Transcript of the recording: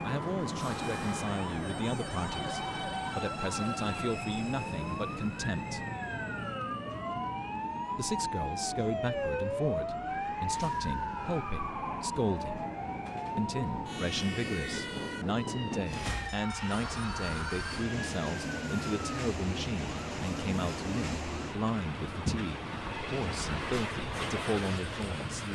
I have always tried to reconcile you with the other parties, but at present I feel for you nothing but contempt. The 6 girls scurried backward and forward, instructing, helping, scolding. And Tin, fresh and vigorous, night and day they threw themselves into the terrible machine and came out limp, blind with fatigue, hoarse and filthy, to fall on their thorns.